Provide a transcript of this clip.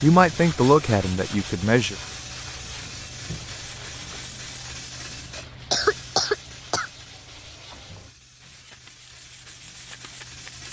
You might think to look at him that you could measure.